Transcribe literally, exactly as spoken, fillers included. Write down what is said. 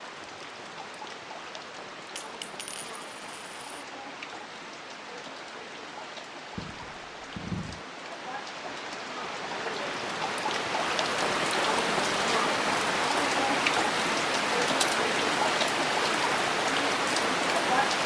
(no speech)